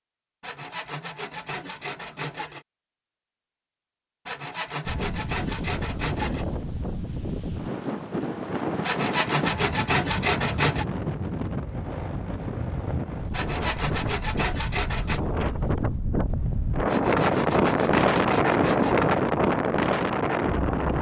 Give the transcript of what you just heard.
(no speech)